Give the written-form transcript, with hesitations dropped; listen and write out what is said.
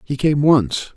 He came once,